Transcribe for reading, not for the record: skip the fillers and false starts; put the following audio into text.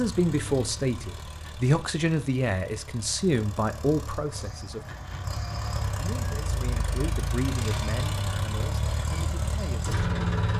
As has been before stated, the oxygen of the air is consumed by all processes of... In this we include the breathing of men and animals and the decay of the